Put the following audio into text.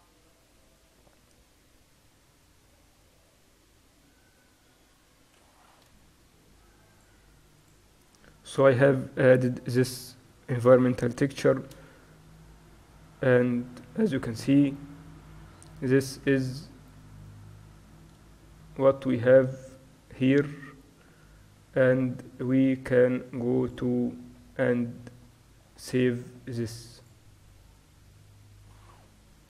So I have added this environmental texture, and as you can see, this is what we have here, and we can go to and save this.